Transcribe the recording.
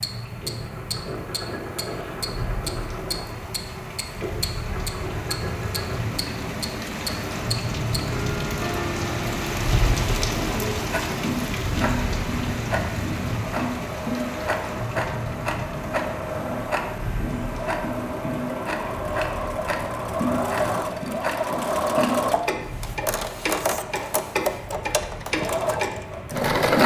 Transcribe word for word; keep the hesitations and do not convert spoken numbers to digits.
(no speech)